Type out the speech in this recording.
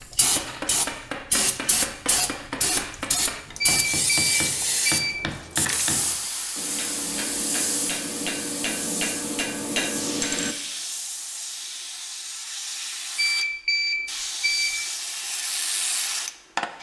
(no speech)